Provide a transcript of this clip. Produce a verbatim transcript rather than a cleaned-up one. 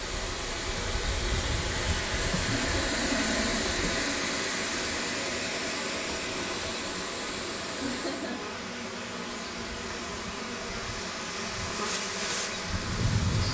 (no speech)